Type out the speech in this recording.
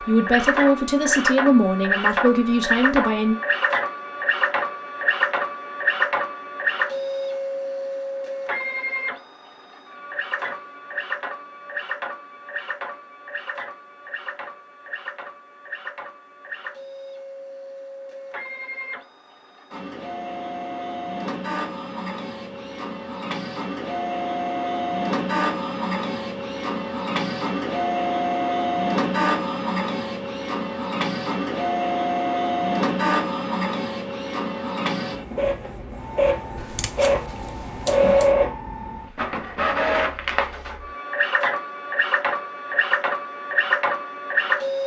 You would better go over to the city in the morning, and that will give you time to buy in.